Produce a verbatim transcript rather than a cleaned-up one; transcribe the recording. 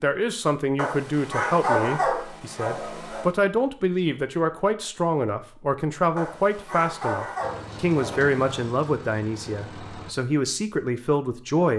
"There is something you could do to help me," he said, "but I don't believe that you are quite strong enough or can travel quite fast enough." The king was very much in love with Dionysia, so he was secretly filled with joy